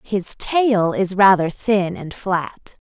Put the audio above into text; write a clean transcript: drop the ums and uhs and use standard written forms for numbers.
His tail is rather thin and flat.